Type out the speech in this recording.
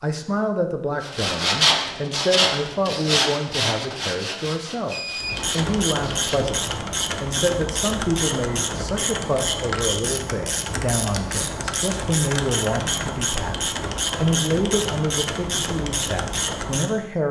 I smiled at the black gentleman and said I thought we were going to have the carriage to ourselves, and he laughed pleasantly and said that some people made such a fuss over a little thing down on things just when they were wanting to be happy, and he laid it under the fig tree sap whenever Harry